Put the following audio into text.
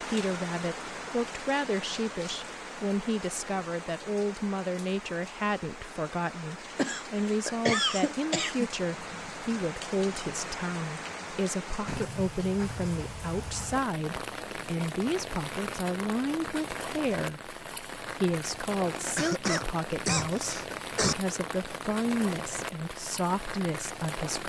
Peter Rabbit looked rather sheepish when he discovered that Old Mother Nature hadn't forgotten, and resolved that in the future he would hold his tongue. Is a pocket opening from the outside, and these pockets are lined with hair. He is called Silky Pocket Mouse because of the fineness and softness of his